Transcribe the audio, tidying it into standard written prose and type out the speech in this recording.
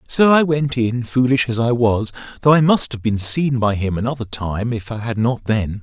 So I went in, foolish as I was, though I must have been seen by him another time if I had not then.